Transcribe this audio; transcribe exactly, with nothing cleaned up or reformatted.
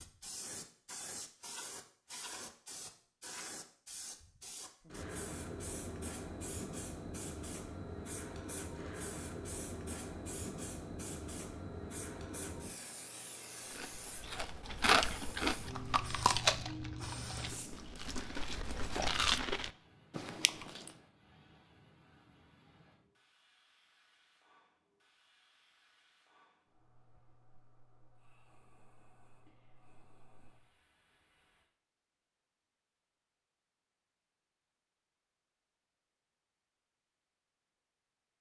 (no speech)